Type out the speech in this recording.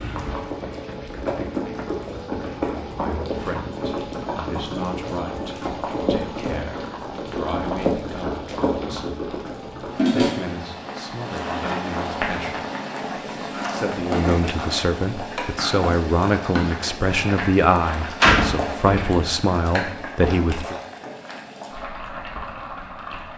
My old friend, that is not right. Take care, or I may become troublesome. Thank you, Miss. Small without anyone's passion, said the unknown to the servant, with so ironical an expression of the eye, so frightful a smile, that he withdrew.